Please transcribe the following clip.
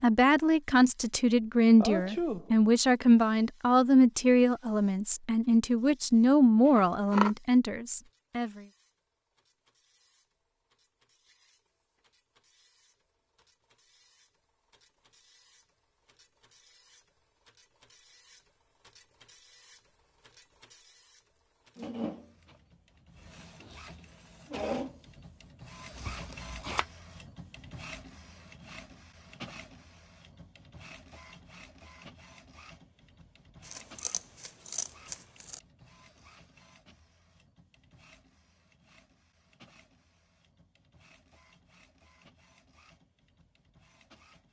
a badly constituted grandeur in which are combined all the material elements and into which no moral element enters.